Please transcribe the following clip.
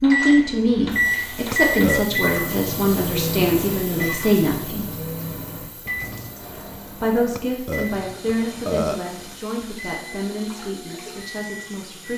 Nothing to me, except in such words as one understands even though they say nothing. By those gifts and by a clearness of intellect, joined with that feminine sweetness which has its most